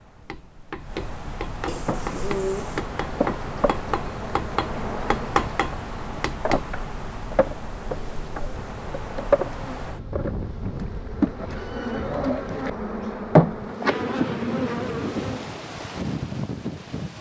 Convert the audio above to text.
(no speech)